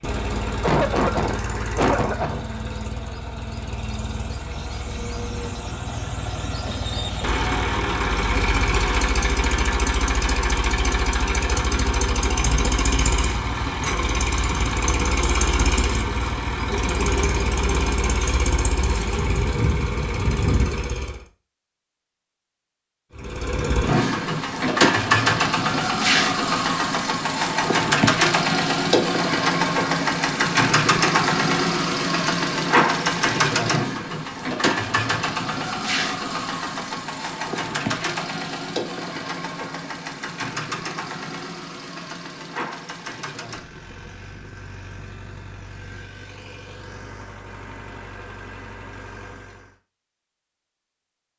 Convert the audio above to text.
(no speech)